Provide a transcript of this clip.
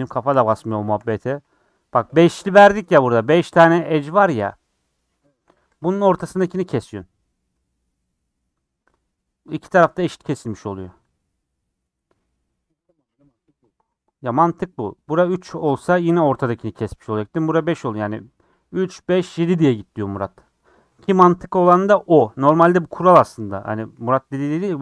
Benim kafa da basmıyor muhabbete. Bak 5'li verdik ya burada. 5 tane edge var ya. Bunun ortasındakini kesiyorsun. İki tarafta eşit kesilmiş oluyor. Ya mantık bu. Bura 3 olsa yine ortadakini kesmiş olacaktım. Bura 5 oluyor. Yani 3, 5, 7 diye git diyor Murat. Ki mantık olan da o. Normalde bu kural aslında. Hani Murat dediği değil.